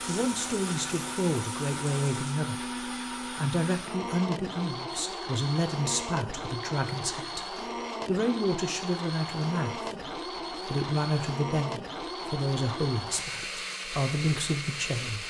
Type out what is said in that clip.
One story stood forward a great way over the other, and directly under the eaves was a leaden spout with a dragon's head. The rainwater should have run out of the mouth, but it ran out of the belly, for there was a hole in the spout, are the links of the chain.